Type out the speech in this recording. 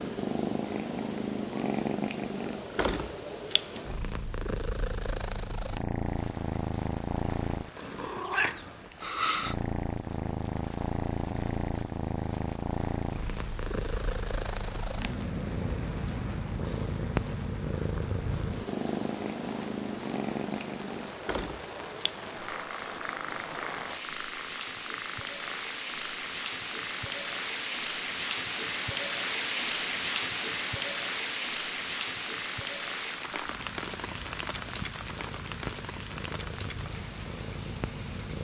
(no speech)